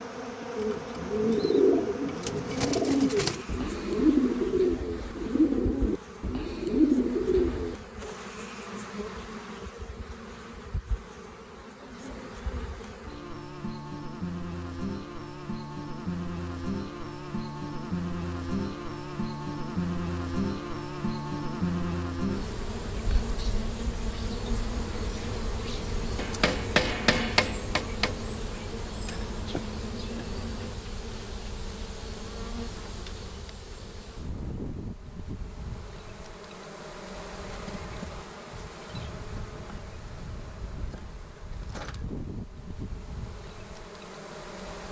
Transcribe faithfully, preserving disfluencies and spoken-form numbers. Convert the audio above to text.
(no speech)